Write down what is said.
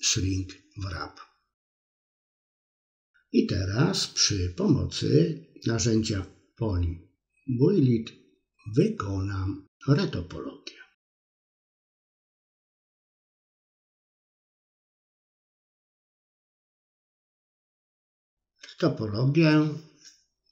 shrink wrap. I teraz przy pomocy narzędzia PolyBuild wykonam retopologię. Retopologię